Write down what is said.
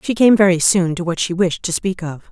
She came very soon to what she wished to speak of.